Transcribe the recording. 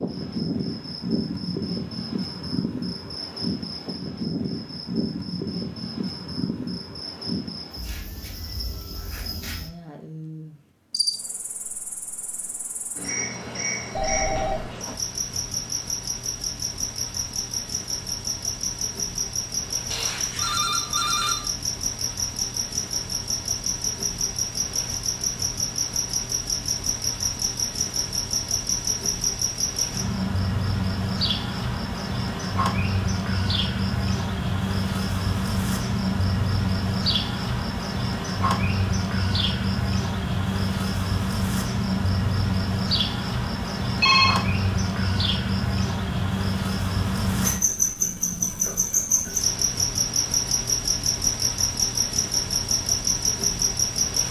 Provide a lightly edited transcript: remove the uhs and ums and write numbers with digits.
(no speech)